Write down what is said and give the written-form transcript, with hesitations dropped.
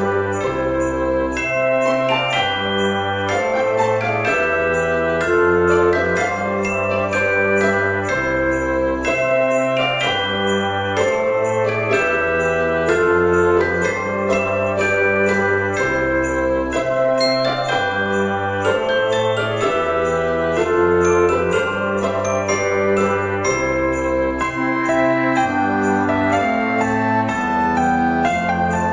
(no speech)